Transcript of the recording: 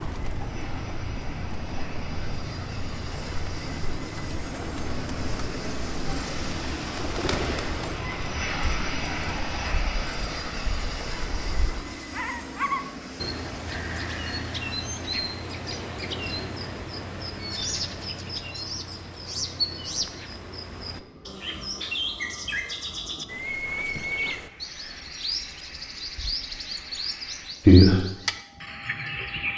Here.